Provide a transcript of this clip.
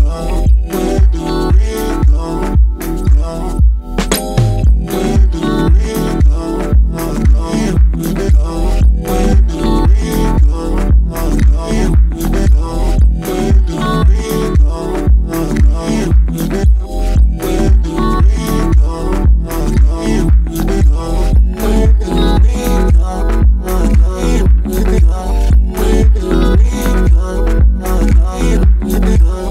(no speech)